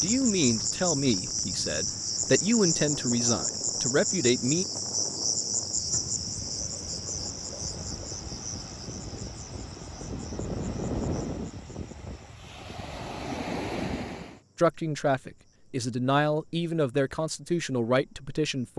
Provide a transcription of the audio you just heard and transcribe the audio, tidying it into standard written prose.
Do you mean to tell me, he said, that you intend to resign, to repudiate me? Obstructing traffic is a denial even of their constitutional right to petition for